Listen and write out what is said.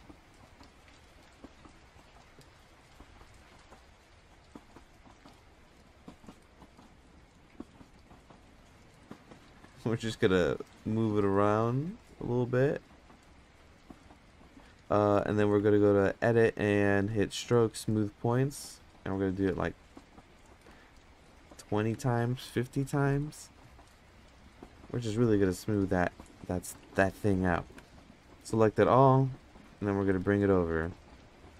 We're just gonna move it around a little bit. And then we're gonna go to edit and hit stroke smooth points. And we're gonna do it like 20 times, 50 times. We're just really gonna smooth that thing out. Select it all, and then we're gonna bring it over.